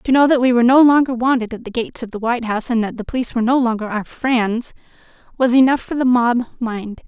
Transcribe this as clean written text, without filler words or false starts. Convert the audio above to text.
To know that we were no longer wanted at the gates of the White House and that the police were no longer our friends was enough for the mob mind.